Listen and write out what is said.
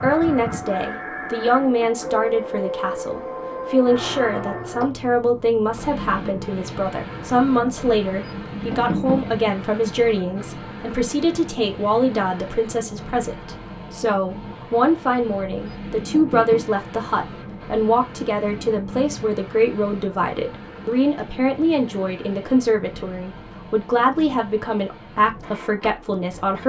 Early next day, the young man started for the castle, feeling sure that some terrible thing must have happened to his brother. Some months later, he got home again from his journeyings and proceeded to take Wali Dad the princess's present. So, one fine morning, the two brothers left the hut and walked together to the place where the great road divided. Reem, apparently enjoyed in the conservatory, would gladly have become an act of forgetfulness on her